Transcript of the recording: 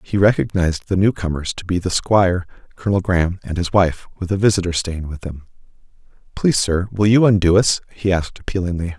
He recognized the newcomers to be the squire, Colonel Graham, and his wife, with a visitor staying with them. "Please, sir, will you undo us?" he asked appealingly.